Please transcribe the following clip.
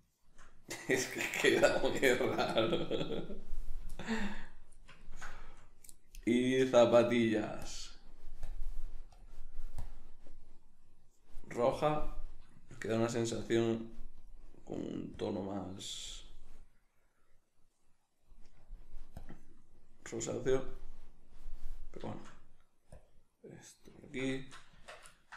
Es que queda muy raro. Y zapatillas. Roja. Queda una sensación con un tono más rosáceo. Pero bueno. Esto aquí.